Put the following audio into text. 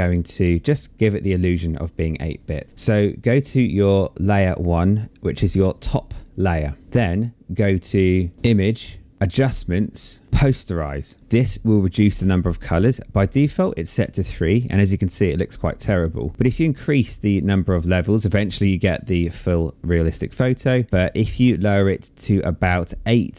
going to just give it the illusion of being 8-bit. So go to your layer 1, which is your top layer. Then go to image, adjustments, posterize. This will reduce the number of colors. By default, it's set to 3, and as you can see, it looks quite terrible. But if you increase the number of levels, eventually you get the full realistic photo. But if you lower it to about 8